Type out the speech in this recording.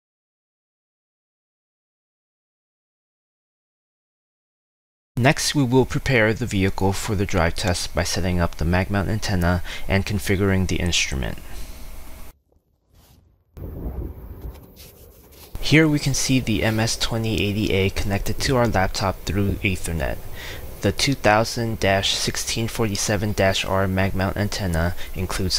Next, we will prepare the vehicle for the drive test by setting up the mag mount antenna and configuring the instrument. Here we can see the MS-2080A connected to our laptop through Ethernet. The 2000-1647-R mag mount antenna includes